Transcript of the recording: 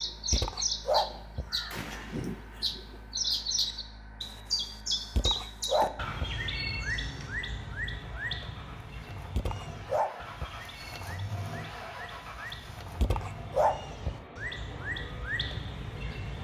(no speech)